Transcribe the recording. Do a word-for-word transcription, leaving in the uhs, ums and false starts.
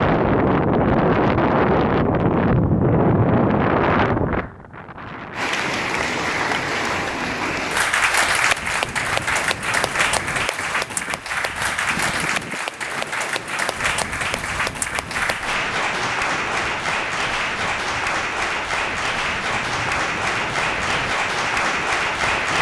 (no speech)